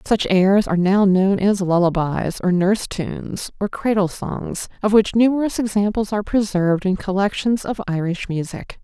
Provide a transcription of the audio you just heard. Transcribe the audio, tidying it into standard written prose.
Such airs are now known as lullabies or nurse tunes or cradle songs, of which numerous examples are preserved in collections of Irish music.